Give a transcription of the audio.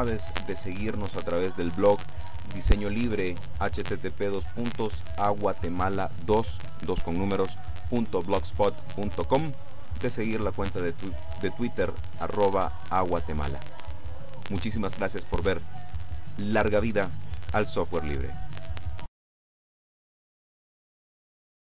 de seguirnos a través del blog Diseño Libre, http://aguatemala2.blogspot.com, de seguir la cuenta de Twitter @aguatemala. Muchísimas gracias por ver. Larga vida al software libre.